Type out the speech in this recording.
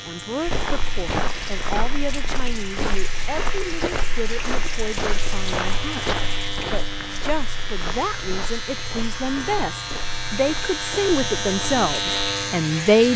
Emperor Purport and all the other Chinese knew every little critter in the toy bird song by heart. But just for that reason, it pleased them best. They could sing with it themselves, and they